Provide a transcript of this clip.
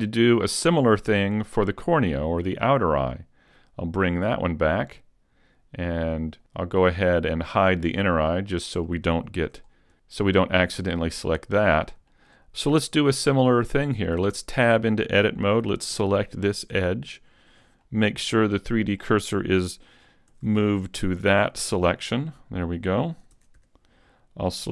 to do a similar thing for the cornea or the outer eye. I'll bring that one back, and I'll go ahead and hide the inner eye just so we don't accidentally select that. So let's do a similar thing here. Let's tab into edit mode. Let's select this edge. Make sure the 3D cursor is moved to that selection. There we go. I'll select